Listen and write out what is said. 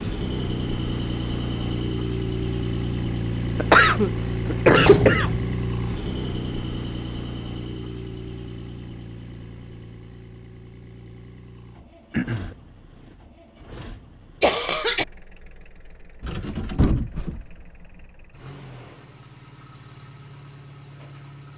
(no speech)